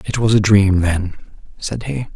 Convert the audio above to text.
"It was a dream then," said he.